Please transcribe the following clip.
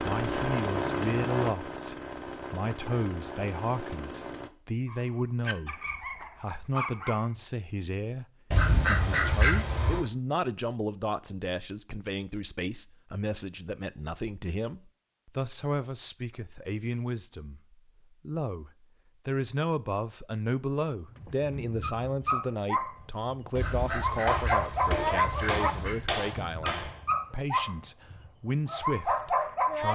My heels reared aloft, my toes they hearkened, thee they would know. Hath not the dancer his ear and his toe? It was not a jumble of dots and dashes conveying through space a message that meant nothing to him. Thus, however, speaketh avian wisdom. Lo, there is no above and no below. Then, in the silence of the night, Tom clicked off his call for help for the castaways of Earthquake Island. Patient, wind swift,